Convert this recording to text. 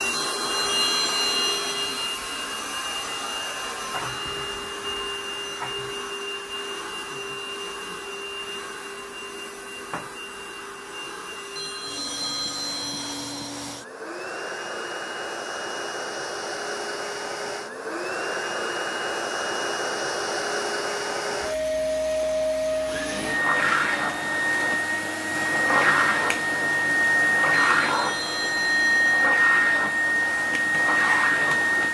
(no speech)